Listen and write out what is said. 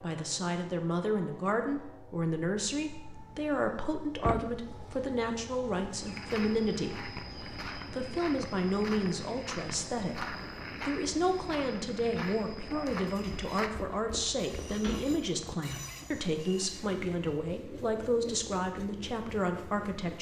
by the side of their mother in the garden or in the nursery, they are a potent argument for the natural rights of femininity. The film is by no means ultra-aesthetic. There is no clan today more purely devoted to art for art's sake than the Imagist clan. Undertakings might be underway, like those described in the chapter on architecture